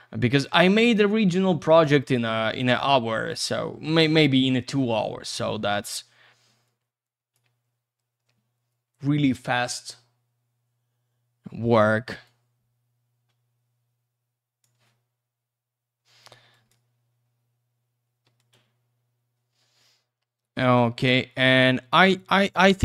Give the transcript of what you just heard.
because I made the original project in an hour, so maybe in 2 hours, so that's really fast work. Okay, and I think